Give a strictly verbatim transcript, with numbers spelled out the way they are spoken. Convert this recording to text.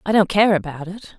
I don't care about it.